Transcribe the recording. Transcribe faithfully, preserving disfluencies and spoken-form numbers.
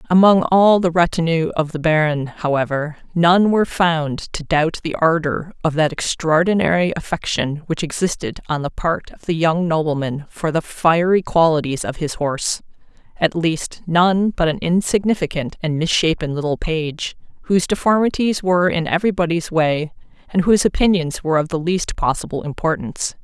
Among all the retinue of the Baron, however, none were found to doubt the ardour of that extraordinary affection which existed on the part of the young nobleman for the fiery qualities of his horse. At least none but an insignificant and misshapen little page, whose deformities were in everybody's way, and whose opinions were of the least possible importance.